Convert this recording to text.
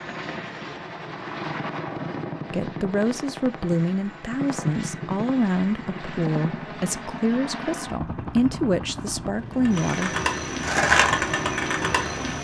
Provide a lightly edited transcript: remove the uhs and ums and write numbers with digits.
The roses were blooming in thousands all around a pool as clear as crystal, into which the sparkling water